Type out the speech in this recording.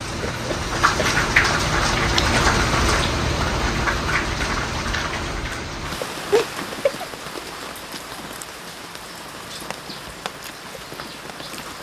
(no speech)